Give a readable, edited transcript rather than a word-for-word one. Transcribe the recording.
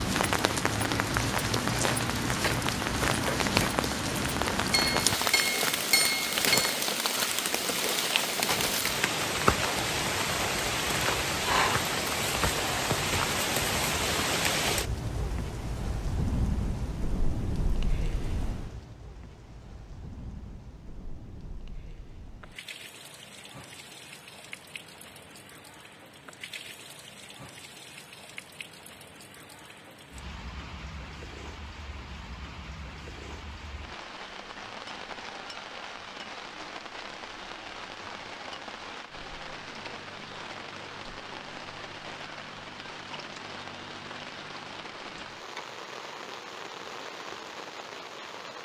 (no speech)